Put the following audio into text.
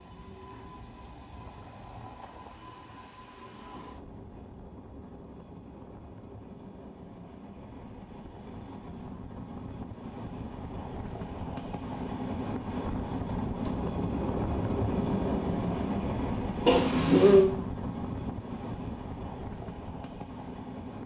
Mm.